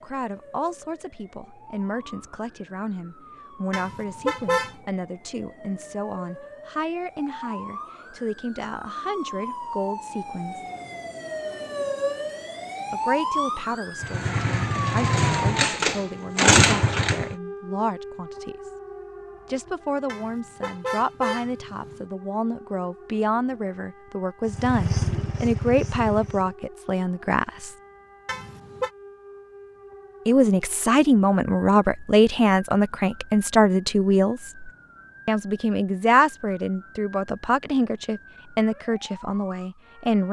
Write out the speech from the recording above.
crowd of all sorts of people and merchants collected round him. One offered a sequin, another 2, and so on, higher and higher, till they came to 100 gold sequins. A great deal of powder was stored into him, and rifles and articles of clothing were manufactured there in large quantities. Just before the warm sun dropped behind the tops of the walnut grove beyond the river, the work was done, and a great pile of rockets lay on the grass. It was an exciting moment when Robert laid hands on the crank and started the 2 wheels. The damsel became exasperated and threw both a pocket handkerchief and the kerchief on the way, and